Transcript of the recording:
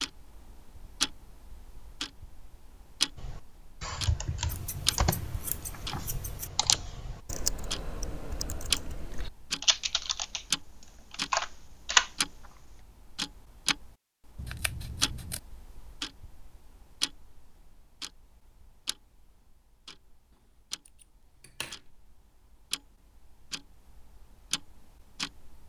(no speech)